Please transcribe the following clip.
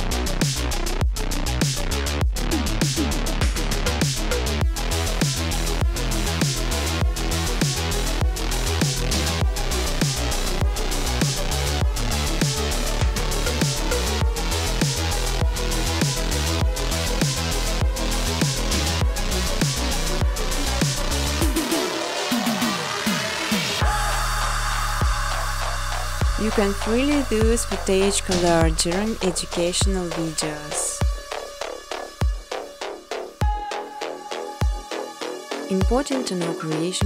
You can freely use footage color during educational videos. Important to know creation